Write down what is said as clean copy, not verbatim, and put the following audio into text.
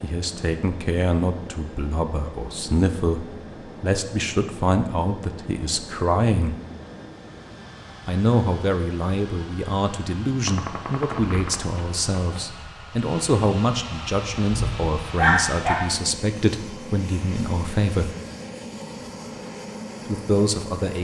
He has taken care not to blubber or sniffle, lest we should find out that he is crying. I know how very liable we are to delusion in what relates to ourselves, and also how much the judgments of our friends are to be suspected when given in our favor. With those of other